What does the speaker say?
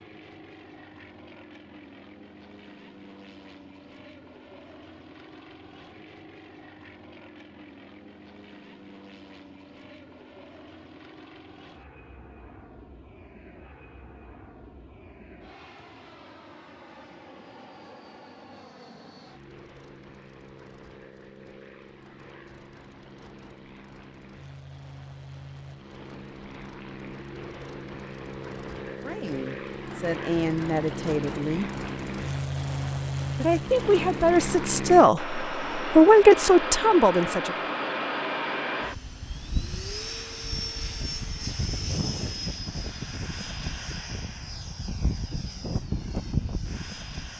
Rain, said Anne meditatively. But I think we had better sit still, or one gets so tumbled in such a...